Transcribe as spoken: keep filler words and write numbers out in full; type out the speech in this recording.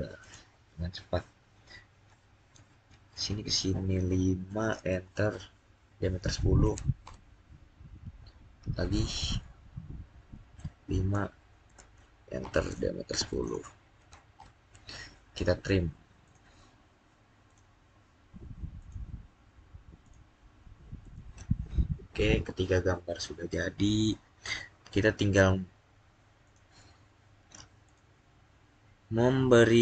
dengan cepat. Sini ke sini lima, enter, diameter sepuluh. Lagi lima, enter, diameter sepuluh. Kita trim. Oke, ketiga gambar sudah jadi. Kita tinggal memberi